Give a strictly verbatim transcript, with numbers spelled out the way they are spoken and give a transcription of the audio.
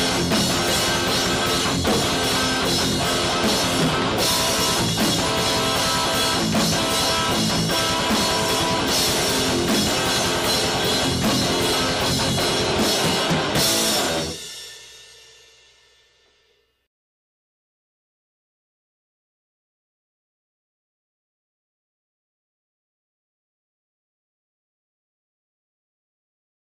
(no speech)